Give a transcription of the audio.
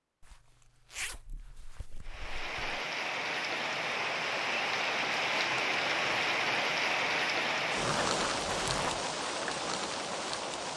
(no speech)